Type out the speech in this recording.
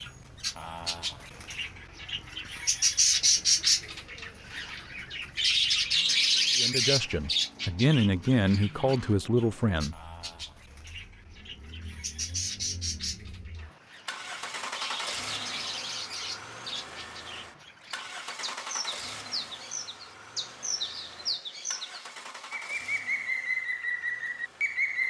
Indigestion. Again and again he called to his little friend.